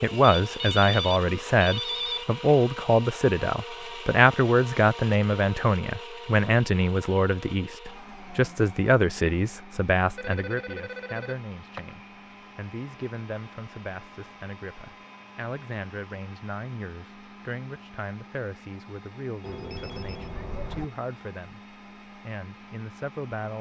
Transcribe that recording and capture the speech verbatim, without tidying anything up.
It was, as I have already said, of old called the Citadel, but afterwards got the name of Antonia, when Antony was lord of the East, just as the other cities, Sebaste and Agrippius, had their names changed, and these given them from Sebastus and Agrippa. Alexandria reigned nine years, during which time the Pharisees were the real rulers of the nation, too hard for them, and, in the several battles